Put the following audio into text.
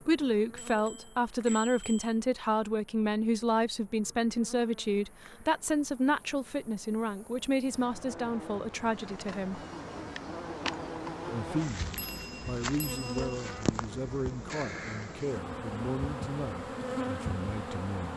Guidelouque felt, after the manner of contented, hard-working men whose lives have been spent in servitude, that sense of natural fitness in rank which made his master's downfall a tragedy to him. In fine, by reason whereof he was ever in quiet and care from morning to night and from night to morning.